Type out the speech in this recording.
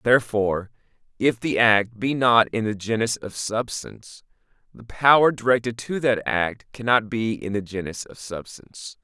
Therefore, if the act be not in the genus of substance, the power directed to that act cannot be in the genus of substance.